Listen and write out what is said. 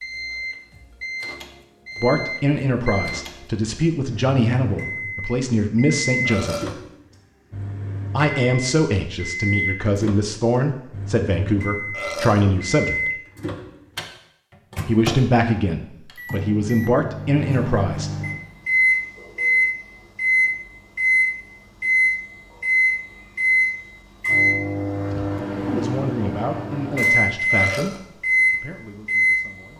Embarked in an enterprise to dispute with Johnny Hannibal, a place near Miss St. Joseph. "I am so anxious to meet your cousin, Miss Thorne," said Vancouver, trying a new subject. He wished him back again, but he was embarked in an enterprise. He was wandering about in unattached fashion, apparently looking for someone.